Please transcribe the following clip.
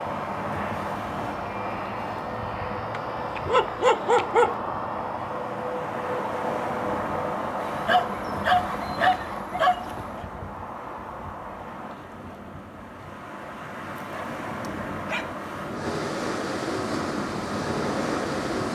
(no speech)